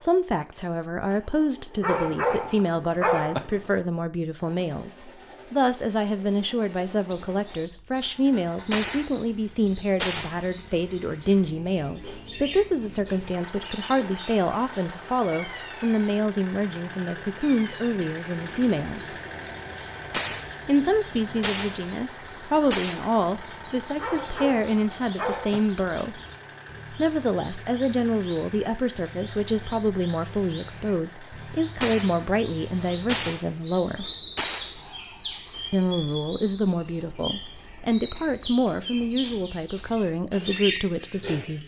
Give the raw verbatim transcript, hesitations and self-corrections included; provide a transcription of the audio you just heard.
Some facts, however, are opposed to the belief that female butterflies prefer the more beautiful males. Thus, as I have been assured by several collectors, fresh females may frequently be seen paired with battered, faded, or dingy males. But this is a circumstance which could hardly fail often to follow from the males emerging from their cocoons earlier than the females. In some species of the genus, probably in all, the sexes pair and inhabit the same burrow. Nevertheless, as a general rule, the upper surface, which is probably more fully exposed, is colored more brightly and diversely than the lower. The general rule is the more beautiful, and departs more from the usual type of coloring of the group to which the species